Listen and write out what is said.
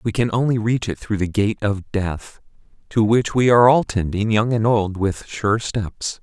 We can only reach it through the gate of death, to which we are all tending, young and old, with sure steps.